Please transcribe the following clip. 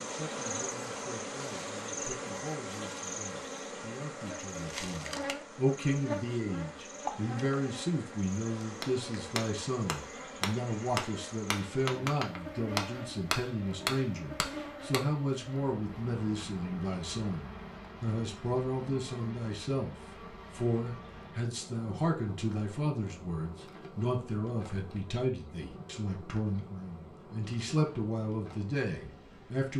O King of the age, in very sooth we know that this is thy Son, and thou wottest that we fail not in diligence in tending a stranger, so how much more with medicining thy Son? Thou hast brought all this on thyself, for, hadst thou hearkened to thy Father's words, naught thereof had betided thee. And he slept a while of the day. After